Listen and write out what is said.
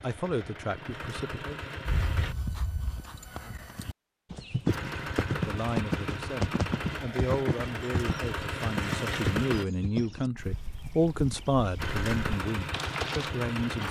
I followed the track with precipitation. The line of the descent, and the old unweary hope of finding something new in a new country, all conspired to lend me wings, the brains and